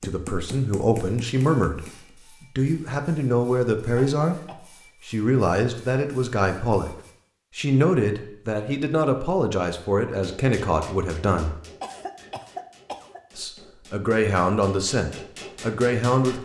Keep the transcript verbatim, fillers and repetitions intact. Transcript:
To the person who opened, she murmured, "Do you happen to know where the Perrys are?" She realized that it was Guy Pollock. She noted that he did not apologize for it as Kennicott would have done. A greyhound on the scent. A greyhound with